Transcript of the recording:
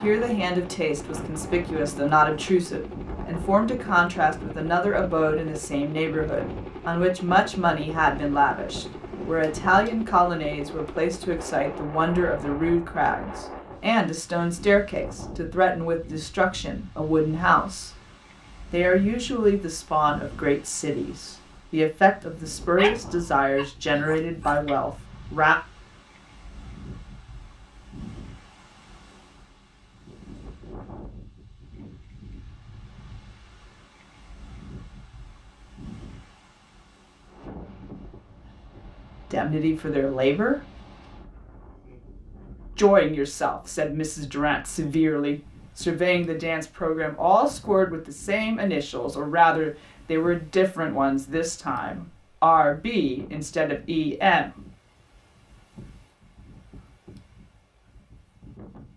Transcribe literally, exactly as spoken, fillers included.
Here the hand of taste was conspicuous though not obtrusive, and formed a contrast with another abode in the same neighborhood, on which much money had been lavished, where Italian colonnades were placed to excite the wonder of the rude crags, and a stone staircase to threaten with destruction a wooden house. They are usually the spawn of great cities, the effect of the spurious desires generated by wealth, rap indemnity for their labor? Enjoying yourself, said Missus Durant severely, surveying the dance program, all scored with the same initials, or rather, they were different ones this time. R B instead of E M.